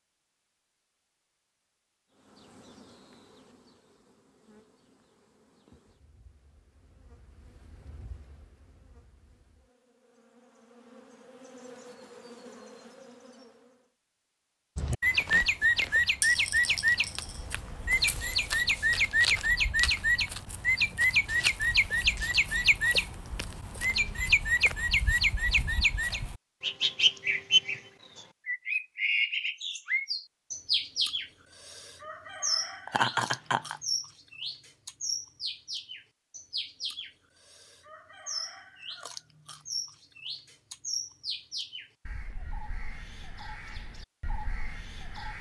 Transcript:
(no speech)